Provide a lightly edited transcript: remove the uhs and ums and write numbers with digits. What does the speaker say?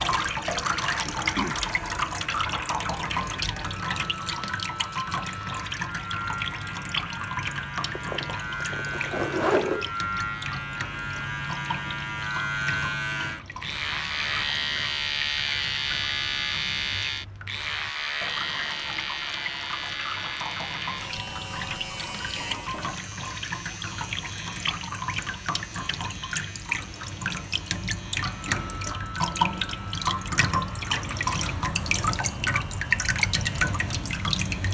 (no speech)